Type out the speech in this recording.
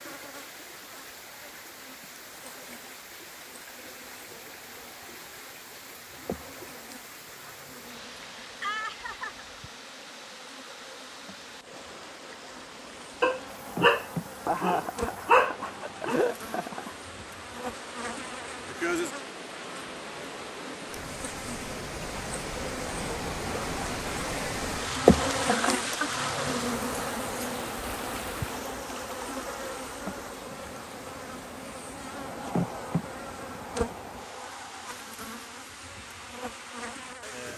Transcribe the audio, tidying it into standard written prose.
Because it's